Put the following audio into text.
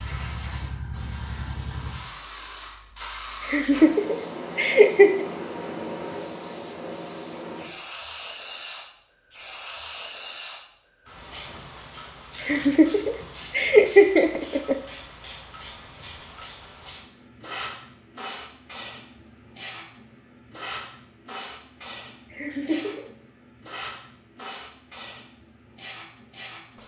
(no speech)